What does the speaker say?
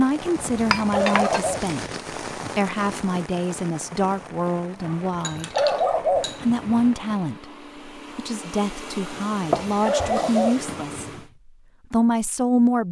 I consider how my life is spent, ere half my days in this dark world and wide, and that one talent, which is death to hide, lodged with me useless, though my soul more